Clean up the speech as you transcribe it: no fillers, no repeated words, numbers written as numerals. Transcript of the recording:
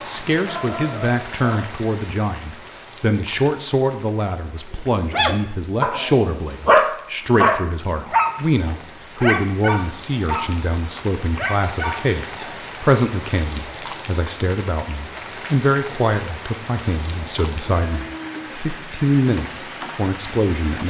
Scarce was his back turned toward the giant, then the short sword of the latter was plunged beneath his left shoulder blade, straight through his heart. Weena, who had been rolling the sea urchin down the sloping glass of the case, presently came, as I stared about me, and very quietly took my hand and stood beside me. 15 minutes for an explosion that